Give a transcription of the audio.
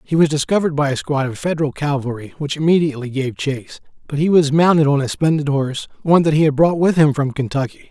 He was discovered by a squad of federal cavalry, which immediately gave chase, but he was mounted on a splendid horse, one that he had brought with him from Kentucky.